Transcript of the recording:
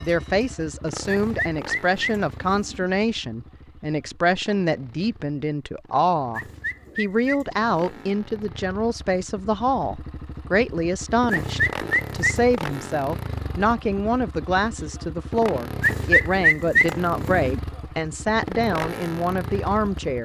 Their faces assumed an expression of consternation, an expression that deepened into awe. He reeled out into the general space of the hall, greatly astonished. To save himself, knocking one of the glasses to the floor, it rang but did not break, and sat down in one of the armchairs.